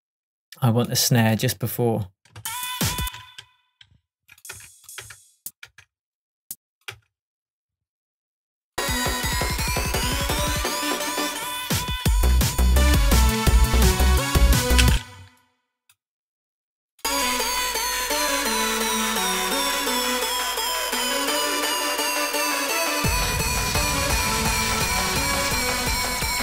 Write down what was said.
I want a snare just before.